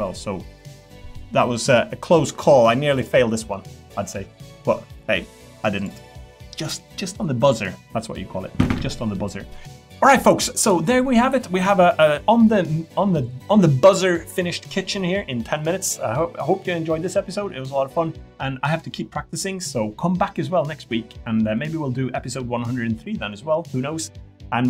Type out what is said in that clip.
well. So that was a close call. I nearly failed this one, I'd say. But hey, I didn't. Just on the buzzer. That's what you call it. Just on the buzzer. All right, folks. So there we have it. We have a on the buzzer finished kitchen here in 10 minutes. I hope you enjoyed this episode. It was a lot of fun, and I have to keep practicing. So come back as well next week, and maybe we'll do episode 103 then as well. Who knows? And